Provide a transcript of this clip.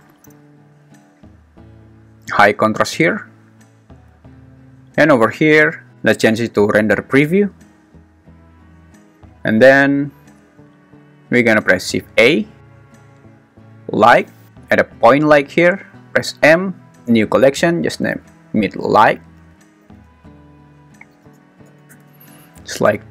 high contrast here. And over here, let's change it to render preview. And then we're gonna press Shift A, light, add a point light here, press M, new collection, just name mid light. Just like